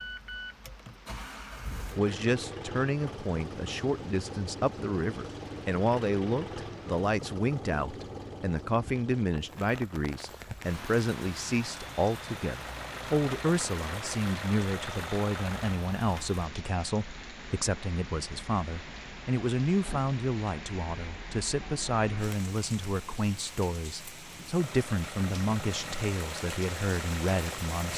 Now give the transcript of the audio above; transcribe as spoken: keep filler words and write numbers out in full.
was just turning a point a short distance up the river, and while they looked, the lights winked out, and the coughing diminished by degrees, and presently ceased altogether. Old Ursula seemed nearer to the boy than anyone else about the castle, excepting it was his father, and it was a newfound delight to Otto to sit beside her and listen to her quaint stories, so different from the monkish tales that he had heard and read at the monastery.